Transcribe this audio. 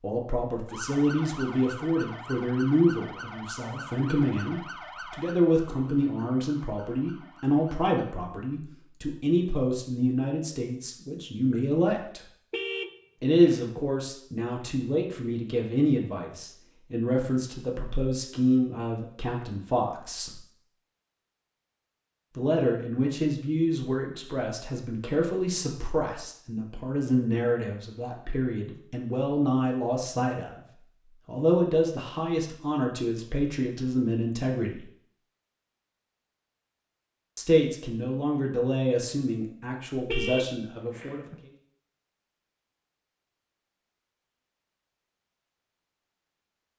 All proper facilities will be afforded for the removal of yourself and command, together with company arms and property, and all private property, to any post in the United States which you may elect. It is, of course, now too late for me to give any advice in reference to the proposed scheme of Captain Fox. The letter in which his views were expressed has been carefully suppressed in the partisan narratives of that period and well nigh lost sight of, although it does the highest honor to his patriotism and integrity. States can no longer delay assuming actual possession of a fortification.